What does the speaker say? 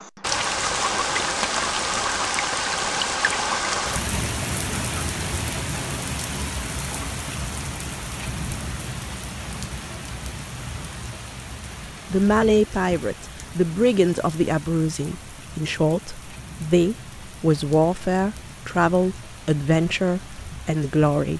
The Malay pirate, the brigand of the Abruzzi. In short, they was warfare, travel, adventure, and glory.